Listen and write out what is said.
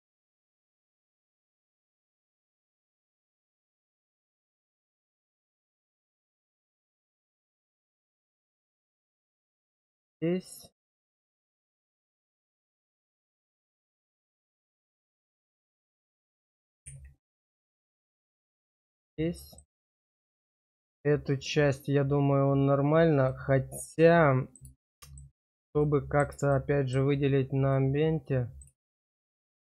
This эту часть, я думаю, он нормально, хотя чтобы как-то опять же выделить на амбиенте,